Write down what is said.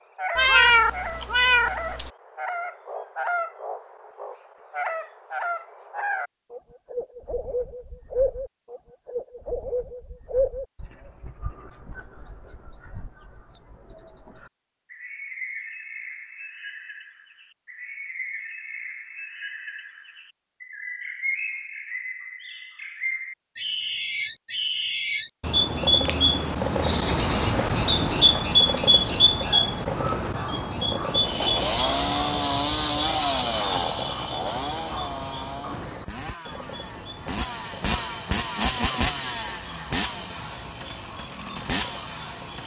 (no speech)